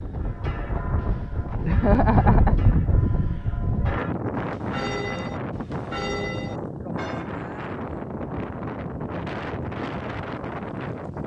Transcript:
(no speech)